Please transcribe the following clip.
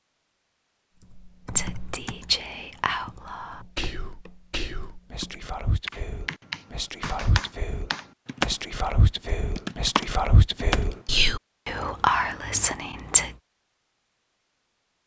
to DJ Outlaw. Q. Mystery follows the fool. Mystery follows the fool. Mystery follows the fool. Mystery follows the fool. You are listening to